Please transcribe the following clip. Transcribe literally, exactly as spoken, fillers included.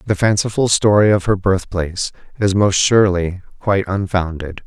The fanciful story of her birthplace is most surely quite unfounded.